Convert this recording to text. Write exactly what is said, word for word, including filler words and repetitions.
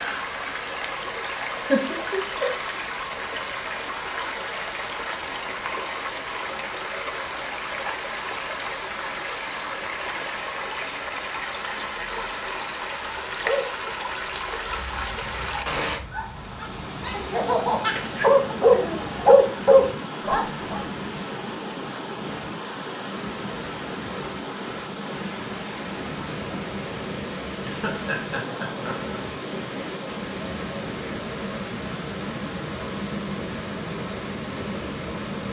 (no speech)